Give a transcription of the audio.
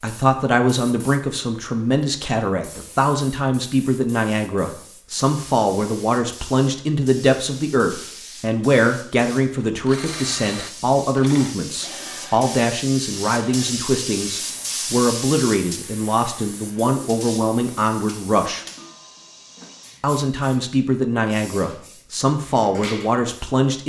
I thought that I was on the brink of some tremendous cataract 1,000 times deeper than Niagara, some fall where the waters plunged into the depths of the earth, and where, gathering for the terrific descent, all other movements, all dashings and writhings and twistings, were obliterated and lost in the one overwhelming onward rush. 1,000 times deeper than Niagara, some fall where the waters plunged